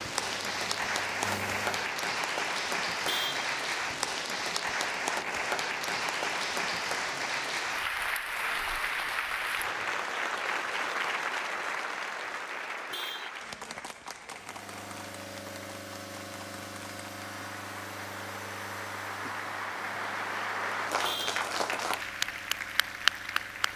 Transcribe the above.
(no speech)